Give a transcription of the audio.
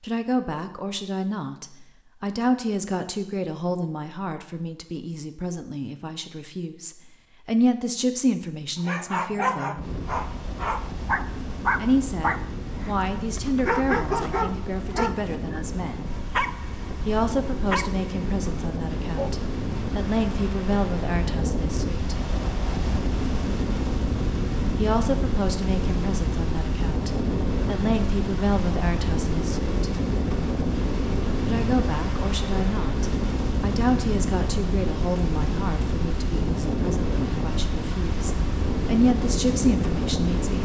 Should I go back, or should I not? I doubt he has got too great a hold on my heart for me to be easy presently, if I should refuse. And yet this gipsy information makes me fearful. And he said, why, these tender fair ones, I think, bear fatigue better than us men. He also proposed to make him presents on that account. At length he prevailed with Aretas and his suite. Should I go back, or should I not? I doubt he has got too great a hold on my heart for me to be easy presently, if I should refuse. And yet this gipsy information makes me